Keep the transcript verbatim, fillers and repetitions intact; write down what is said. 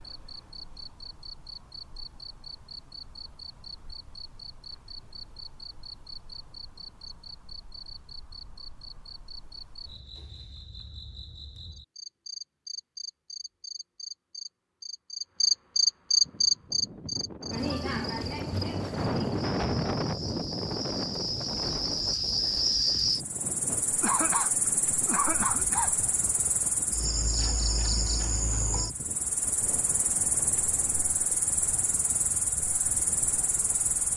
(no speech)